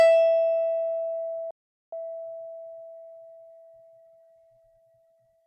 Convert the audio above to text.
(no speech)